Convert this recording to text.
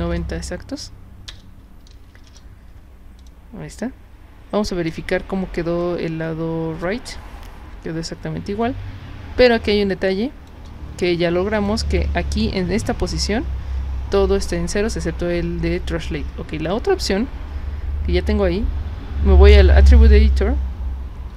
90 exactos. Ahí está. Vamos a verificar cómo quedó el lado right. Quedó exactamente igual. Pero aquí hay un detalle que ya logramos, que aquí en esta posición todo está en ceros excepto el de Translate. Ok, la otra opción que ya tengo ahí, me voy al Attribute Editor